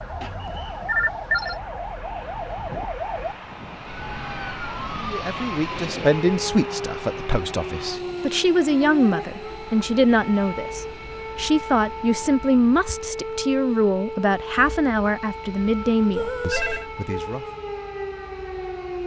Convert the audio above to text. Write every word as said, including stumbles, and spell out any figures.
Every week to spend in sweet stuff at the post office. But she was a young mother, and she did not know this. She thought you simply must stick to your rule about half an hour after the midday meal. With his rough